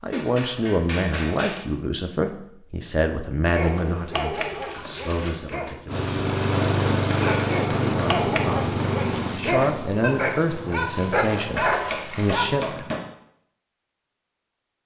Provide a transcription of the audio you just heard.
"I once knew a man like you, Lucifer," he said with a maddening monotony, as slowly as it articulated. A sharp and unearthly sensation in his ship.